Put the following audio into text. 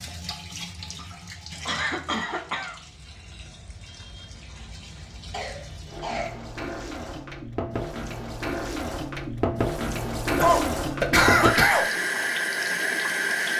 (no speech)